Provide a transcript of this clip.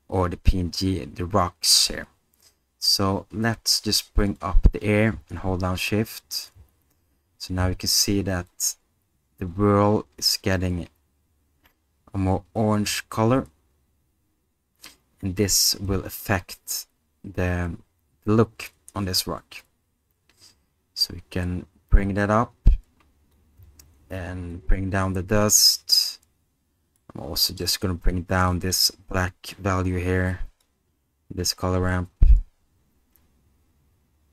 or the PNG, the rocks here. So let's just bring up the air and hold down shift. So now you can see that the world is getting a more orange color, and this will affect the look on this rock. So we can bring that up and bring down the dust. I'm also just going to bring down this black value here, this color ramp.